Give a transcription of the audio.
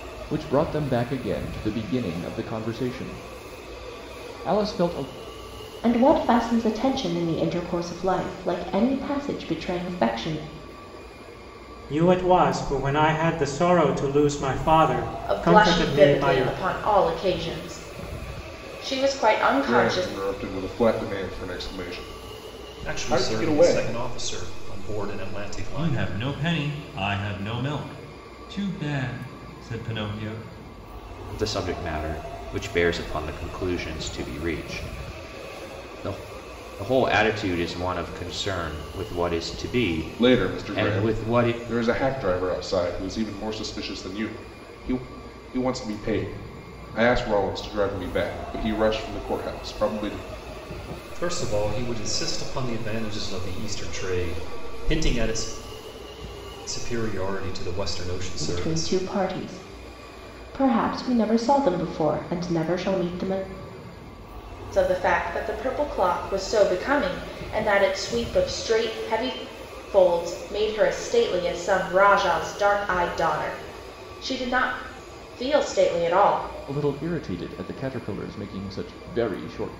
which brought them back again to the beginning of the conversation. Alice felt And what fastens attention in the intercourse of life, like any passage betraying affection? You it was who, when I had the sorrow to lose my father, comforted me by your... upon all occasions. She was quite unconscious... Grant interrupted with a flat demand for an exclamation. Actually serving as second officer on board an Atlantic liner. You have no penny, I have no milk. Too bad, said Pinocchio. The subject matter, which bears upon the conclusions to be reached. The whole attitude is one of concern with what is to be. Later, Mr. Graham, and with what there is a hack driver outside who is even more suspicious than you. He wants to be paid. I asked Rollins to drive me back, but he rushed from the courthouse, probably... First of all, he would insist upon the advantages of the Eastern trade, hinting at its superiority to the Western Ocean Service. Between two parties. Perhaps we never saw them before, and never shall meet them again. Of the fact that the purple cloth was so becoming, and that its sweep of straight, heavy folds made her as stately as some Rajah's dark-eyed daughter. She did not feel stately at all. A little irritated at the caterpillars making such very short